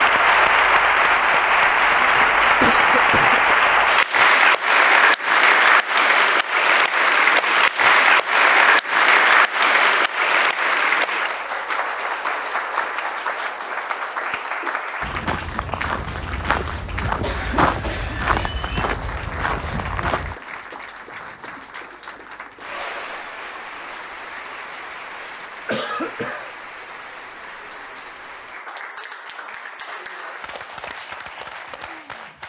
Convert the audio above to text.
(no speech)